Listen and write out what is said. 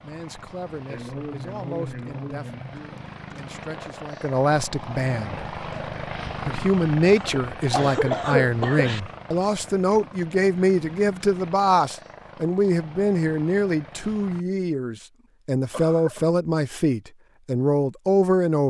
Man's cleverness is almost indefinite and stretches like an elastic band. But human nature is like an iron ring. I lost the note you gave me to give to the boss, and we have been here nearly 2 years. And the fellow fell at my feet and rolled over and over.